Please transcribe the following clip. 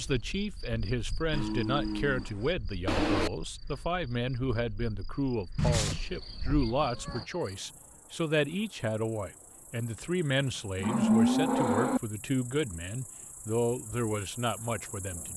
The chief and his friends did not care to wed the young girls. The 5 men who had been the crew of Paul's ship drew lots for choice, so that each had a wife. And the 3 men slaves were set to work for the 2 good men, though there was not much for them to do.